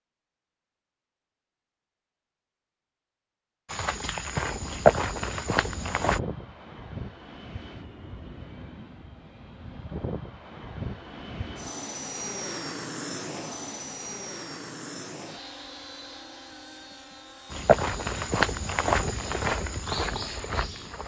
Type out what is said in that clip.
(no speech)